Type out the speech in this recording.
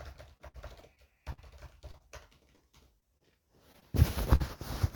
(no speech)